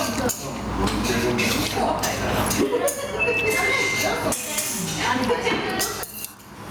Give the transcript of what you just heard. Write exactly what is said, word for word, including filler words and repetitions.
(no speech)